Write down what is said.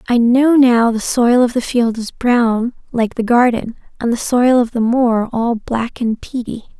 I know now the soil of the field is brown, like the garden, and the soil of the moor all black and peaty.